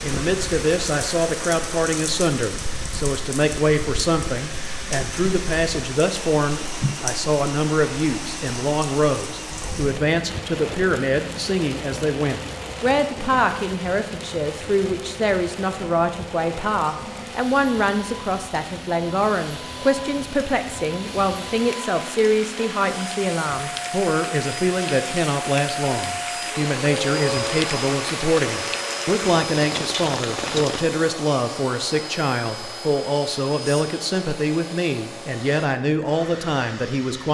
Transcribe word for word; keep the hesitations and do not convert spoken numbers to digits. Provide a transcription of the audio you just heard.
In the midst of this, I saw the crowd parting asunder, so as to make way for something, and through the passage thus formed, I saw a number of youths in long rows, who advanced to the pyramid, singing as they went. We're the park in Herefordshire through which there is not a right-of-way path, and one runs across that of Llangorren. Questions perplexing, while the thing itself seriously heightens the alarm. Horror is a feeling that cannot last long. Human nature is incapable of supporting it. Look like an anxious father, full of tenderest love for a sick child, full also of delicate sympathy with me, and yet I knew all the time that he was quite